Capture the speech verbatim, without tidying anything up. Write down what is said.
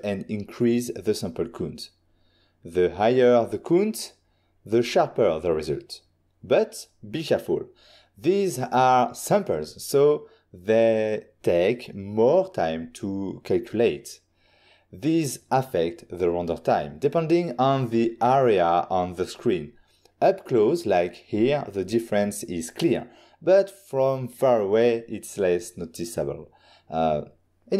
and increase the sample count. The higher the count, the sharper the result. But be careful. These are samples, so they take more time to calculate. These affect the render time, depending on the area on the screen. Up close, like here, the difference is clear, but from far away, it's less noticeable. Uh,